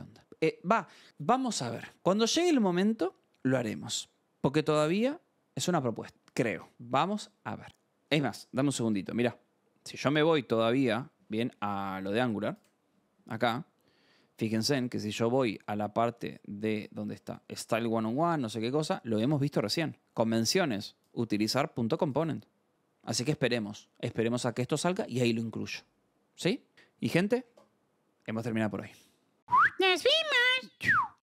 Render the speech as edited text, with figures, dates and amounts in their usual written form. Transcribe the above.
Vamos a ver. Cuando llegue el momento, lo haremos. Porque todavía es una propuesta, creo. Vamos a ver. Es más, dame un segundito. Mirá, si yo me voy todavía bien a lo de Angular, acá, fíjense en que si yo voy a la parte de donde está Style 101, no sé qué cosa, lo hemos visto recién. Convenciones, utilizar .component. Así que esperemos a que esto salga y ahí lo incluyo. ¿Sí? Y gente, hemos terminado por hoy. ¡Nos vemos!